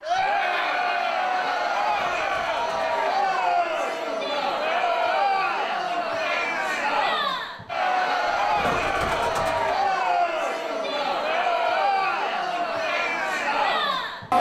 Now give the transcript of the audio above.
(no speech)